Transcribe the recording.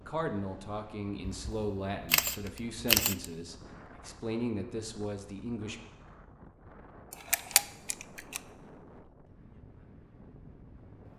Cardinal talking in slow Latin said a few sentences explaining that this was the English.